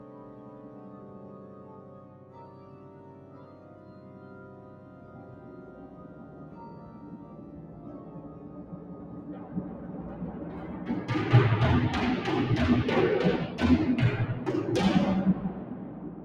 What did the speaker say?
(no speech)